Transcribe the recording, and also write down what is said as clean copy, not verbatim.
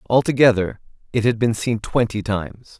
Altogether, it had been seen 20 times.